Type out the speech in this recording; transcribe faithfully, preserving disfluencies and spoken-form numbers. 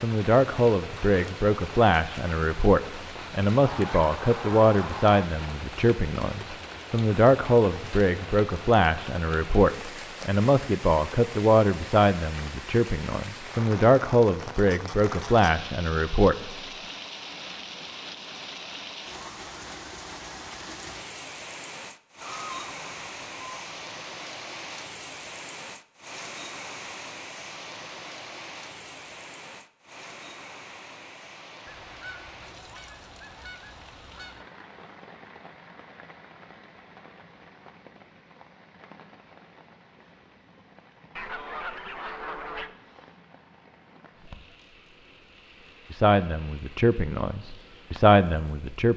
From the dark hull of the brig broke a flash and a report, and a musket ball cut the water beside them with a chirping noise. From the dark hull of the brig broke a flash and a report, and a musket ball cut the water beside them with a chirping noise. From the dark hull of the brig broke a flash and a report. Beside them was a chirping noise. Beside them was a chirping